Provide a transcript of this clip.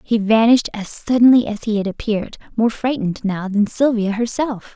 He vanished as suddenly as he had appeared, more frightened now than Sylvia herself.